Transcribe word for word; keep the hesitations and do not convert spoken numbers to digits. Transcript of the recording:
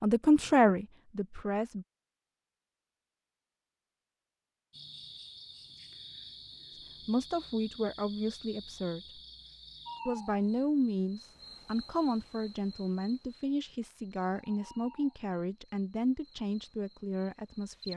On the contrary, the press most of which were obviously absurd. It was by no means uncommon for a gentleman to finish his cigar in a smoking carriage and then to change to a clearer atmosphere.